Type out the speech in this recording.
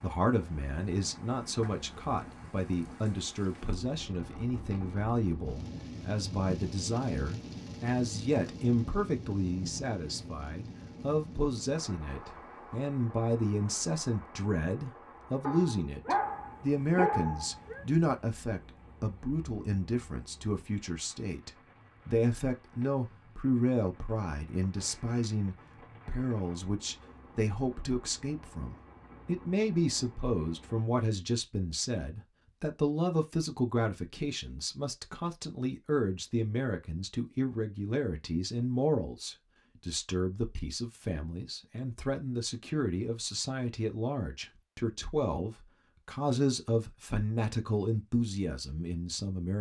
The heart of man is not so much caught by the undisturbed possession of anything valuable as by the desire, as yet imperfectly satisfied, of possessing it, and by the incessant dread of losing it. The Americans do not affect a brutal indifference to a future state. They affect no puerile pride in despising perils which they hope to escape from. It may be supposed from what has just been said that the love of physical gratifications must constantly urge the Americans to irregularities in morals, disturb the peace of families, and threaten the security of society at large. Chapter 12, Causes of Fanatical Enthusiasm in Some Americans.